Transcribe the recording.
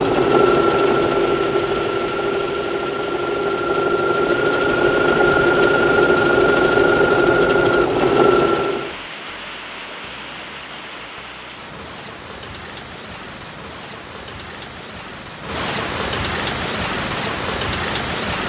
(no speech)